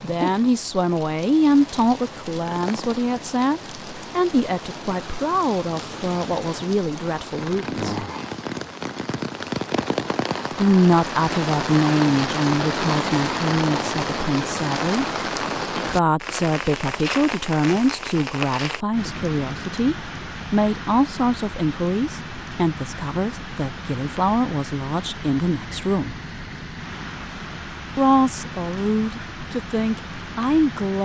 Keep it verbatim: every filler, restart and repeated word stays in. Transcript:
Then he swam away and told the Clams what he had said, and he acted quite proud of uh, what was really dreadful rudeness. "Do not utter that name, Jamrud my Queen," said the Prince sadly. But uh, Becafico, determined to gratify his curiosity, made all sorts of inquiries, and discovered that Gilliflower was lodged in the next room. "Cross or rude, to think I'm glad